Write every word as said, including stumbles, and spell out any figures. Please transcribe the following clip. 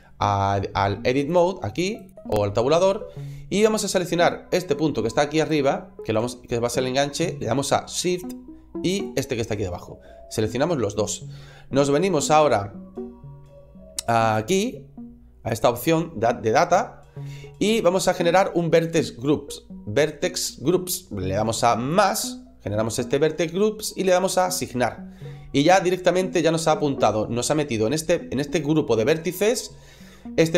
a, al Edit Mode, aquí, o al tabulador, y vamos a seleccionar este punto que está aquí arriba, que, lo vamos, que va a ser el enganche, le damos a Shift y este que está aquí debajo. Seleccionamos los dos. Nos venimos ahora aquí, a esta opción de Data, y vamos a generar un Vertex Groups. Vertex Groups, le damos a más, generamos este Vertex Groups y le damos a asignar. Y ya directamente ya nos ha apuntado, nos ha metido en este, en este grupo de vértices este